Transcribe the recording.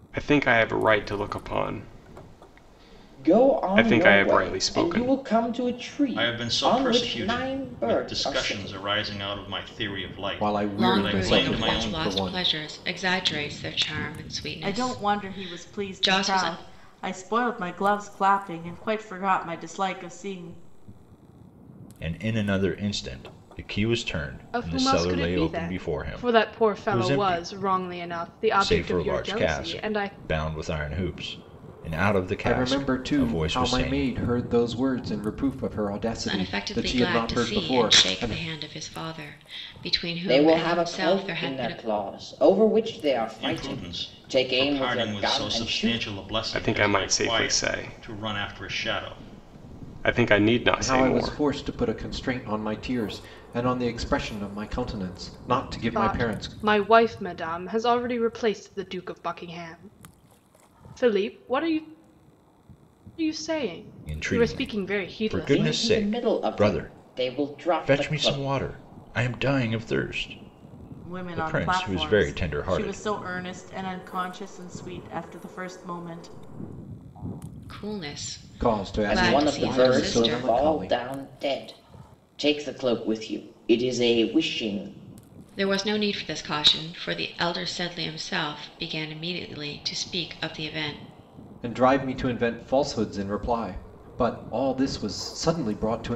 I think I have a right to look upon. Go on I think I have rightly spoken. And you will come to a tree. I have been so persecuted with discussions arising out of my theory of light. While I weirdly complain of my own lost pleasures exaggerates their charm and sweetness. I don't wonder he was pleased and proud. I spoiled my gloves clapping and quite forgot my dislike of seeing. And in another instant, the key was turned and the cellar lay open before him. For that poor fellow was, wrongly enough, the object of your jealousy, and I bound with iron hoops. And out of the cask, I remember too how my maid heard those words in reproof of her audacity that she had not heard before. And shake the hand of his father, between whom they will have a cloak in their claws, over which they are frightened. Take aim with their gun and shoot. I think I might safely say to run after a shadow. I think I need not say more. How I was forced to put a constraint on my tears and on the expression of my countenance, not to give my parents. My wife, madame, has already replaced the Duke of Buckingham. Philippe, what are you saying? You are speaking very heedlessly. For goodness sake, brother, they will drop fetch me some water. I am dying of thirst. Women the prince, who was very tender-hearted. She was so earnest and unconscious and sweet after the first moment. Coolness. Cause to ask one of the birds will fall down dead. Take the cloak with you. It is a wishing. There was no need for this caution, for the elder Sedley himself began immediately to speak of the event. And drive me to invent falsehoods in reply. But all this was suddenly brought to